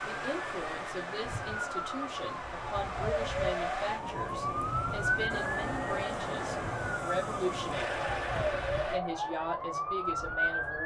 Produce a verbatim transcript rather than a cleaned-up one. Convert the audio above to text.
The influence of this institution upon British manufacturers has been in many branches revolutionary, and his yacht as big as a man of war